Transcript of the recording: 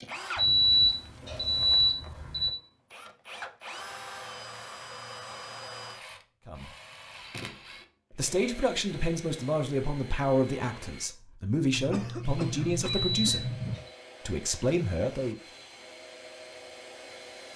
The stage production depends most largely upon the power of the actors, the movie show upon the genius of the producer. To explain her, they